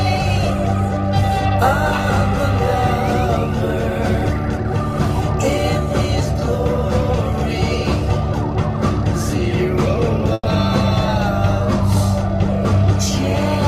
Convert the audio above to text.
(no speech)